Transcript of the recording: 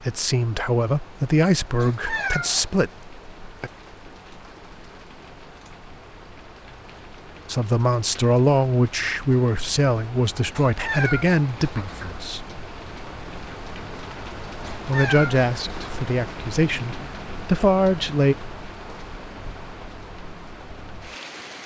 It seemed, however, that the iceberg had split. So the monster along which we were sailing was destroyed, and it began dipping for us. When the judge asked for the accusation, Defarge lay